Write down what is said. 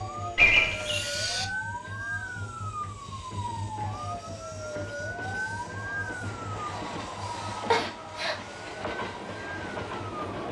(no speech)